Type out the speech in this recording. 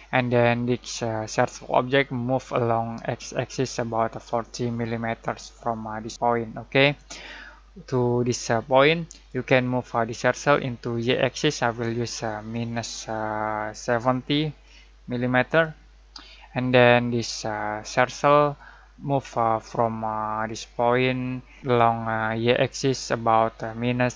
and then this search object move along x-axis about 40 millimeters from this point. Okay, to this point you can move the cursor into y-axis. I will use minus 70 millimeter, and then this circle move from this point along y-axis about minus